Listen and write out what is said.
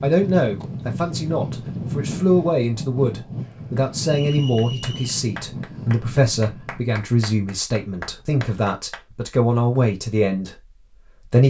"I don't know. I fancy not, for it flew away into the wood." Without saying any more he took his seat, and the Professor began to resume his statement. "Think of that, but go on our way to the end." Then he